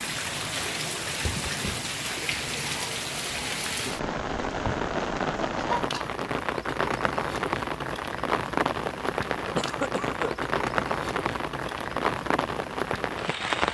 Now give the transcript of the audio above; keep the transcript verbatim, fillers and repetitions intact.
(no speech)